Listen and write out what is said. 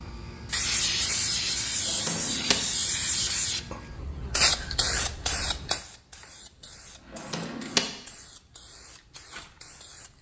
(no speech)